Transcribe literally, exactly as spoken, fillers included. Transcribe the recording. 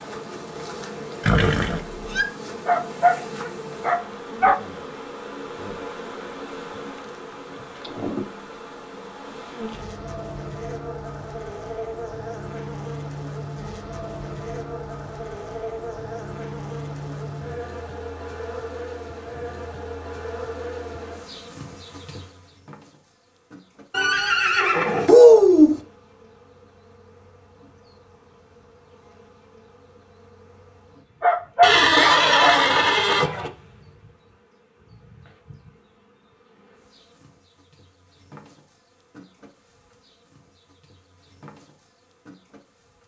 (no speech)